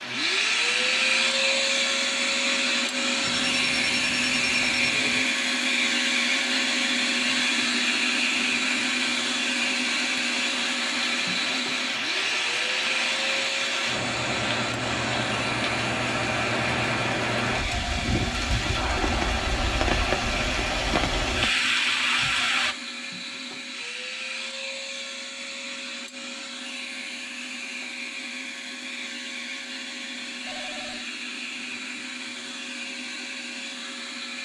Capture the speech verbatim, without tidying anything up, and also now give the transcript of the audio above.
(no speech)